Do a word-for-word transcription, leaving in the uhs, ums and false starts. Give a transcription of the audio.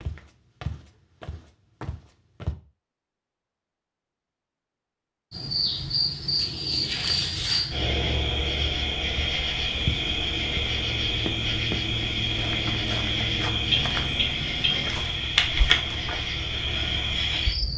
(no speech)